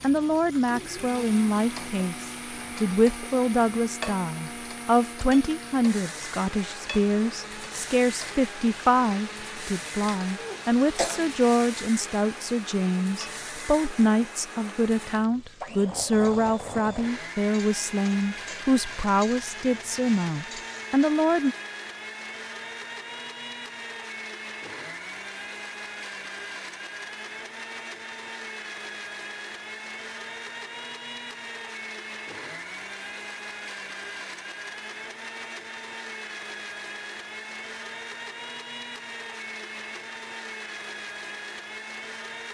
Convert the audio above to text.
And the Lord Maxwell in like case did with Will Douglas die. Of 20,000 Scottish spears, scarce 55 did fly. And with Sir George and stout Sir James, both knights of good account, good Sir Ralph Raby there was slain, whose prowess did surmount. And the Lord